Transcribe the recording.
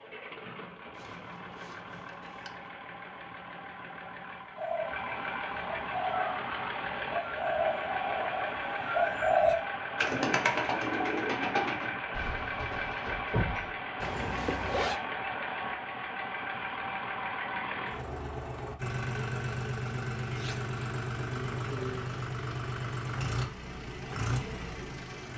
(no speech)